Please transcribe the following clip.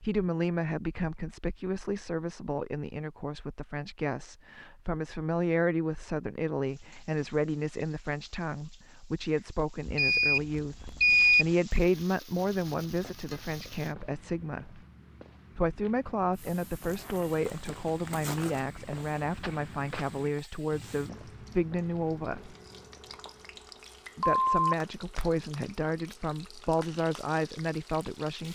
Peter Malema had become conspicuously serviceable in the intercourse with the French guests, from his familiarity with southern Italy and his readiness in the French tongue, which he had spoken in his early youth, and he had paid more than one visit to the French camp at Sigma. So I threw my cloth in at the first doorway and took hold of my meat axe and ran after my fine cavaliers towards the Vigna Nuova. That some magical poison had darted from Baldassar's eyes and that he felt it rushing